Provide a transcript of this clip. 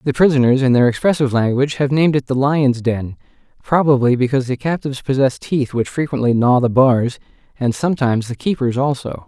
The prisoners, in their expressive language, have named it the Lion's Den, probably because the captives possess teeth which frequently gnaw the bars, and sometimes the keepers also.